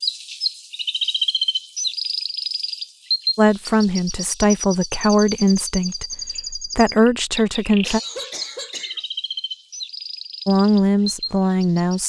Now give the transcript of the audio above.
fled from him to stifle the coward instinct that urged her to confess. Long limbs lying now